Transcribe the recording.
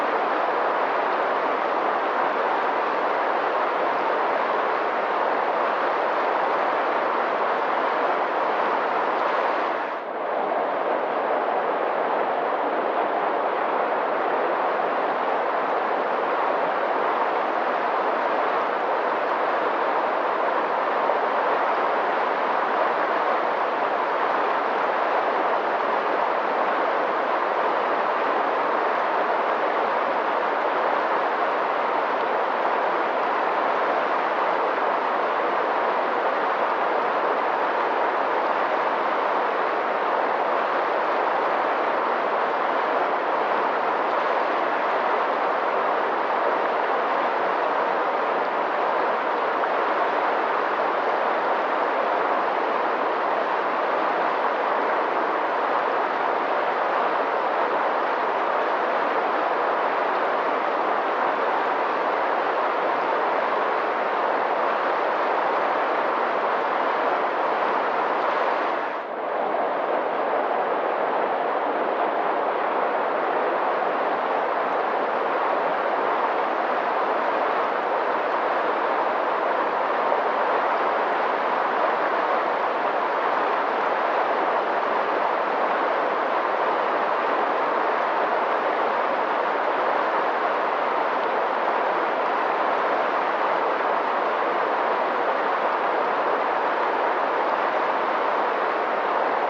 (no speech)